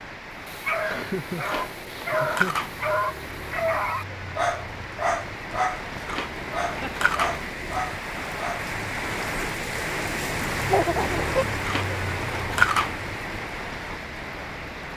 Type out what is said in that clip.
(no speech)